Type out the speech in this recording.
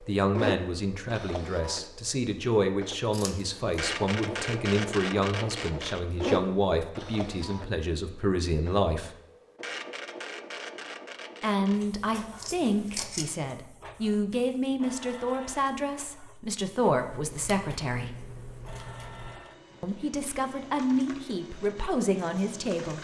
The young man was in travelling dress. To see the joy which shone on his face, one would have taken him for a young husband showing his young wife the beauties and pleasures of Parisian life. "And I think," he said, "you gave me Mr. Thorpe's address?" Mr. Thorpe was the secretary. He discovered a meat heap reposing on his table.